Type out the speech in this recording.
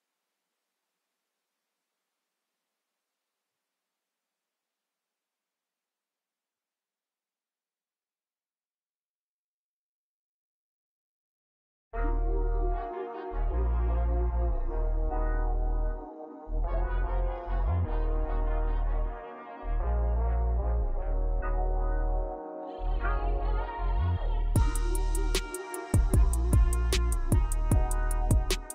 (no speech)